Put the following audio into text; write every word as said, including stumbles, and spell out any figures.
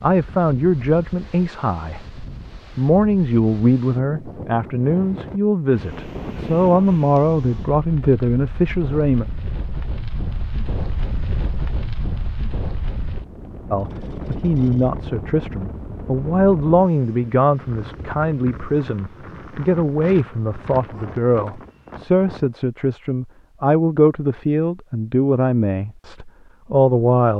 I have found your judgment ace high. Mornings you will read with her, afternoons you will visit. So on the morrow they brought him thither in a fisher's raiment. Well, but he knew not Sir Tristram. A wild longing to be gone from this kindly prison, to get away from the thought of the girl. Sir, said Sir Tristram, I will go to the field and do what I may. All the while